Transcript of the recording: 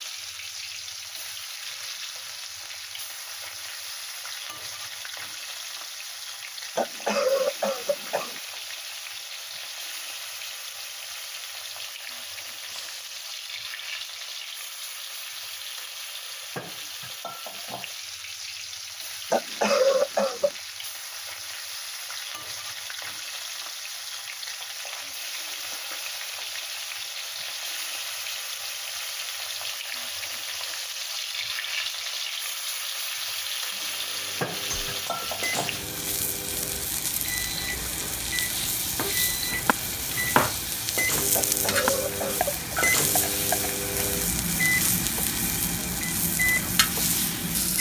(no speech)